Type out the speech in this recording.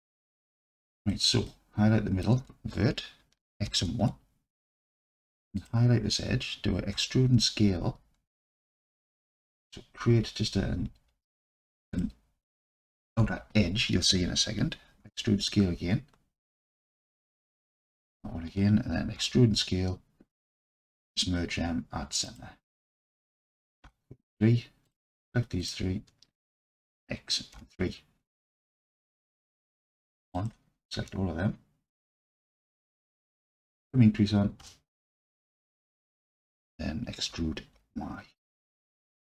Right, so highlight the middle, vert, X and 1. And highlight this edge, do an extrude and scale. So create just an outer edge, you'll see in a second. Extrude scale again. That one again, and then extrude and scale. Just merge them at center. 3. Select these 3. X and 3. 1. Select all of them. Put increase on. Then extrude Y.